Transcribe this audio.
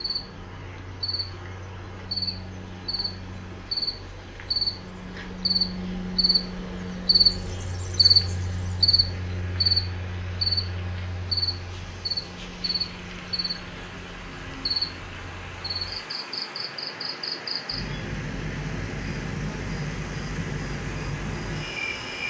(no speech)